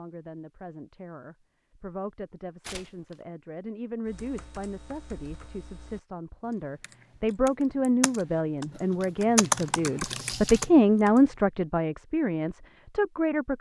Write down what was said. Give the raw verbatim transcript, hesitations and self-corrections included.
longer than the present terror, provoked at the devastations of Edred and even reduced by necessity to subsist on plunder, they broke into a new rebellion and were again subdued. But the king, now instructed by experience, took greater precautions